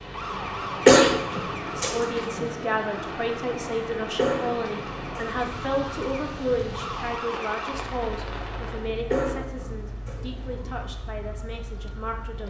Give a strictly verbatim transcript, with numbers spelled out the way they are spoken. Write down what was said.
Audiences gathered right outside the Russian colony and have filled to overflowing Chicago's largest halls with American citizens deeply touched by this message of martyrdom.